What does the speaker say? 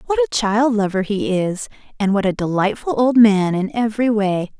What a child lover he is, and what a delightful old man in every way.